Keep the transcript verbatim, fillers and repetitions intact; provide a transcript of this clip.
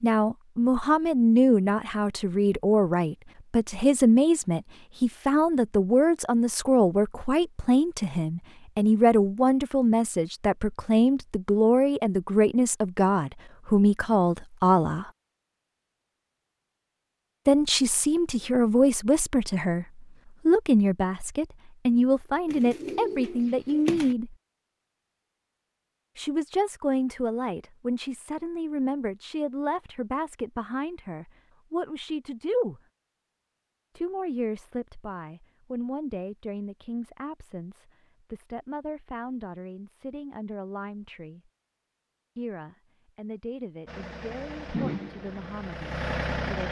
Now, Muhammad knew not how to read or write, but to his amazement, he found that the words on the scroll were quite plain to him, and he read a wonderful message that proclaimed the glory and the greatness of God, whom he called Allah. Then she seemed to hear a voice whisper to her, "Look in your basket, and you will find in it everything that you need." She was just going to alight when she suddenly remembered she had left her basket behind her. What was she to do? Two more years slipped by, when one day during the king's absence, the stepmother found Dotterine sitting under a lime tree. Hira, and the date of it is very important to the Mohammedans, so they